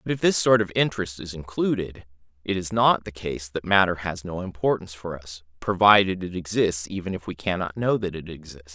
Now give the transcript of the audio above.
But if this sort of interest is included, it is not the case that matter has no importance for us, provided it exists even if we cannot know that it exists.